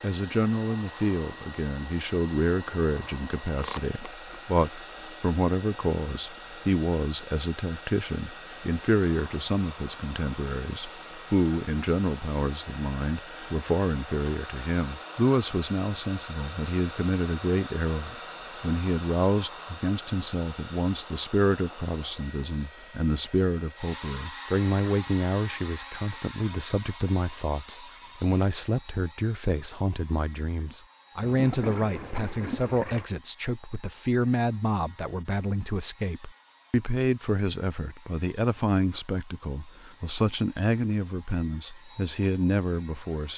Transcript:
As a general in the field, again, he showed rare courage and capacity, but, from whatever cause, he was, as a tactician, inferior to some of his contemporaries, who, in general powers of mind, were far inferior to him. Lewis was now sensible that he had committed a great error when he had roused against himself at once the spirit of Protestantism and the spirit of Popery. During my waking hours she was constantly the subject of my thoughts, and when I slept her dear face haunted my dreams. I ran to the right, passing several exits choked with the fear-mad mob that were battling to escape. Repaid for his effort by the edifying spectacle of such an agony of repentance as he had never before